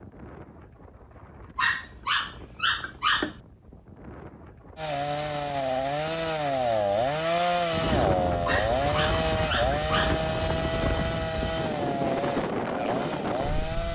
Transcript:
(no speech)